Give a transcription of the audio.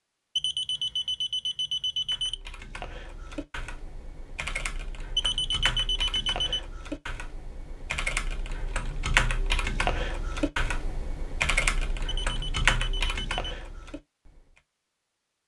(no speech)